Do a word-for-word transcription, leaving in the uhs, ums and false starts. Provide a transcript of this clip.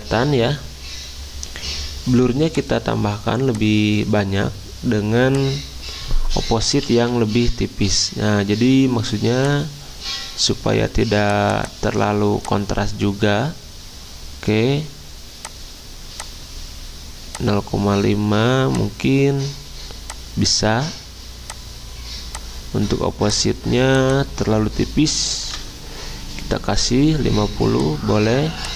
ya. Blurnya kita tambahkan lebih banyak dengan opposite yang lebih tipis. Nah, jadi maksudnya supaya tidak terlalu kontras juga. Oke, nol koma lima mungkin bisa. Untuk opposite-nya terlalu tipis, kita kasih lima puluh boleh.